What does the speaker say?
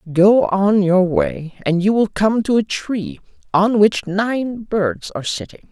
Go on your way, and you will come to a tree on which 9 birds are sitting.